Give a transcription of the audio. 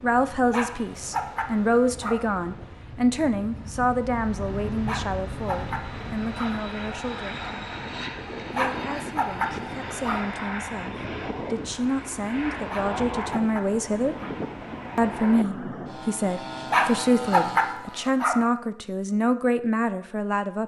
Ralph held his peace, and rose to be gone, and turning, saw the damsel wading the shallow ford, and looking over her shoulder. Yet as he went, he kept saying to himself, "Did she not send that Roger to turn my ways hither? Bad for me," he said, "forsooth, lady, a chance knock or two is no great matter for a lad of up